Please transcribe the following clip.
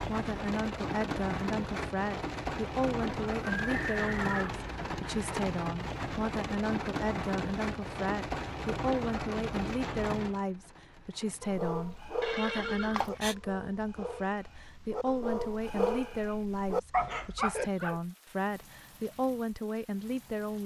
Father and Uncle Edgar and Uncle Fred, who all went away and lived their own lives, but she stayed on. Mother and Uncle Edgar and Uncle Fred, who all went away and lived their own lives, but she stayed on. Mother and Uncle Edgar and Uncle Fred, they all went away and lived their own lives, but she stayed on. Fred, they all went away and lived their own